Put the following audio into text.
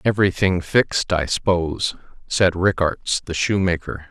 "Everything fixed, I suppose," said Rickarts, the shoemaker.